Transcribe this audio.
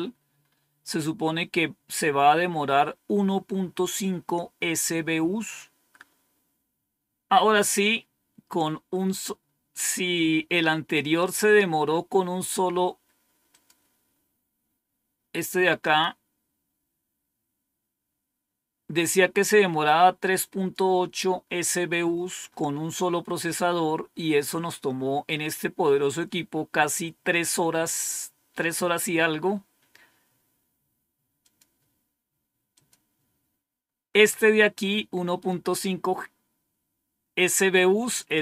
se supone que se va a demorar 1.5 SBUs. Ahora sí, si el anterior se demoró con un solo, este de acá decía que se demoraba 3.8 SBUs con un solo procesador, y eso nos tomó en este poderoso equipo casi 3 horas y algo. Este de aquí, 1.5 SBUs,